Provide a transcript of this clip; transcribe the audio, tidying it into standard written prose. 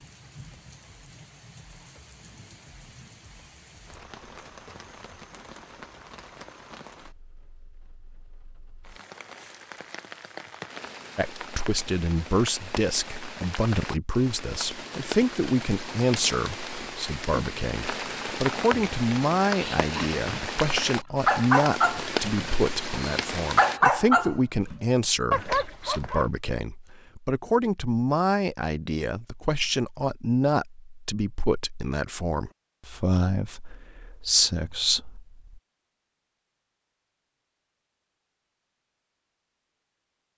That twisted and burst disc abundantly proves this. I think that we can answer, said Barbicane. But according to my idea, the question ought not to be put in that form. I think that we can answer, said Barbicane. But according to my idea, the question ought not to be put in that form. 5, 6.